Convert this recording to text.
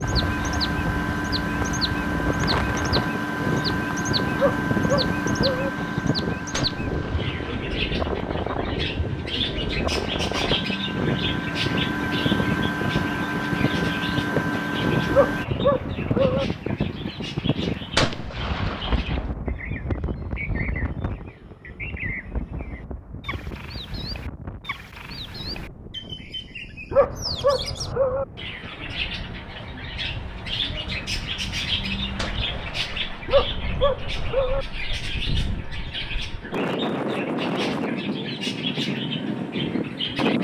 (no speech)